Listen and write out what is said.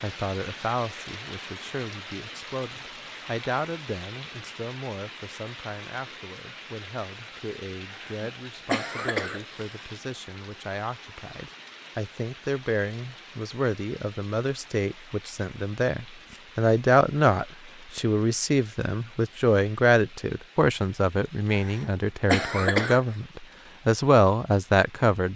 I thought it a fallacy which would surely be exploded. I doubted then, and still more for some time afterward, when held to a dread responsibility for the position which I occupied. I think their bearing was worthy of the mother state which sent them there, and I doubt not she will receive them with joy and gratitude, portions of it remaining under territorial government, as well as that covered